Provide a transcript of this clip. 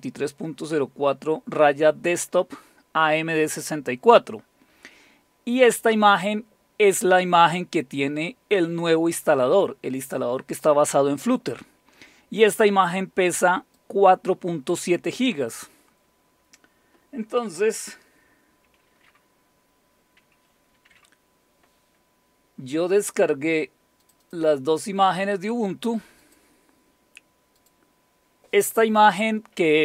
23.04 raya desktop AMD64. Y esta imagen es la imagen que tiene el nuevo instalador, el instalador que está basado en Flutter. Y esta imagen pesa 4.7 gigas. Entonces, yo descargué las dos imágenes de Ubuntu. Esta imagen que